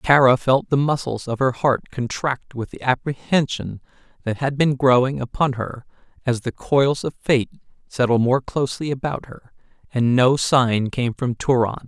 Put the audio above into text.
Kara felt the muscles of her heart contract with the apprehension that had been growing upon her as the coils of fate settled more closely about her, and no sign came from Turon.